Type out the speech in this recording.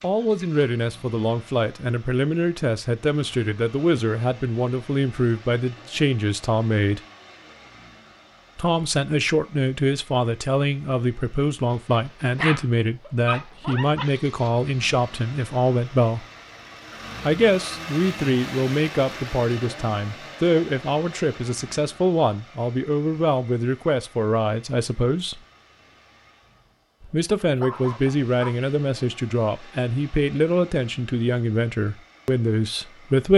All was in readiness for the long flight, and a preliminary test had demonstrated that the Whizzer had been wonderfully improved by the changes Tom made. Tom sent a short note to his father telling of the proposed long flight and intimated that he might make a call in Shopton if all went well. "I guess we three will make up the party this time, though if our trip is a successful one, I'll be overwhelmed with requests for rides, I suppose." Mr. Fenwick was busy writing another message to drop, and he paid little attention to the young inventor. Windows. With